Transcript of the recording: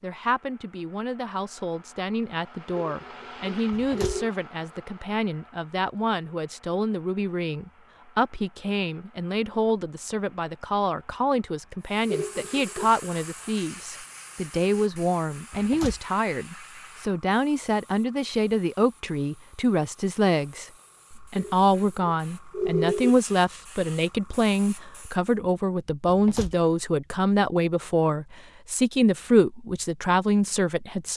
There happened to be one of the household standing at the door, and he knew the servant as the companion of that one who had stolen the ruby ring. Up he came, and laid hold of the servant by the collar, calling to his companions that he had caught one of the thieves. The day was warm, and he was tired, so down he sat under the shade of the oak tree to rest his legs. And all were gone, and nothing was left but a naked plain, covered over with the bones of those who had come that way before, seeking the fruit which the traveling servant had